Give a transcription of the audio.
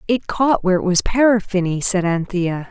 It caught where it was paraffin-y, said Anthea.